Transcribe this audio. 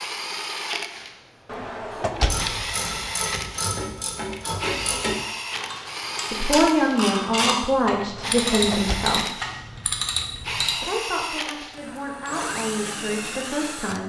The poor young men are obliged to defend themselves. But I thought the lectures weren't out on this bridge the first time.